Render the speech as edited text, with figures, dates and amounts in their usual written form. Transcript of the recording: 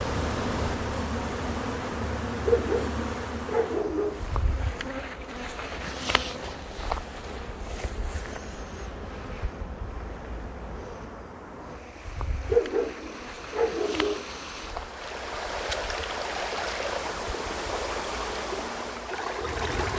(no speech)